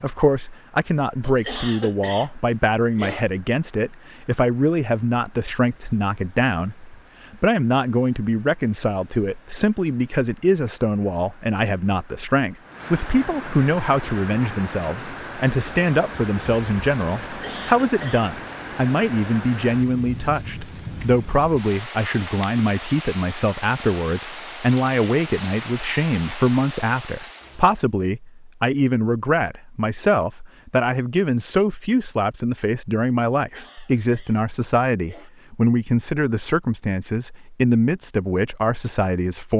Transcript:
Of course, I cannot break through the wall by battering my head against it if I really have not the strength to knock it down. But I am not going to be reconciled to it simply because it is a stone wall and I have not the strength. With people who know how to revenge themselves and to stand up for themselves in general, how is it done? I might even be genuinely touched, though probably I should grind my teeth at myself afterwards and lie awake at night with shame for months after. Possibly, I even regret, myself, that I have given so few slaps in the face during my life exist in our society, when we consider the circumstances in the midst of which our society is formed.